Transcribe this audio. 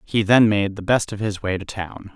He then made the best of his way to town.